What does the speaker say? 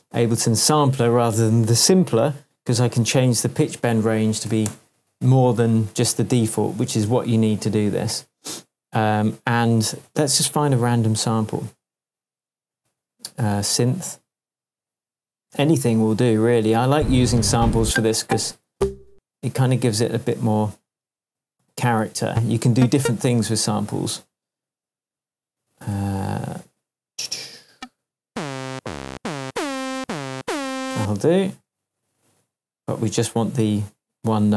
Ableton Sampler rather than the Simpler, because I can change the pitch bend range to be more than just the default, which is what you need to do this. And let's just find a random sample. Synth. Anything will do, really. I like using samples for this because it kind of gives it a bit more character. You can do different things with samples. That'll do. But we just want the one note.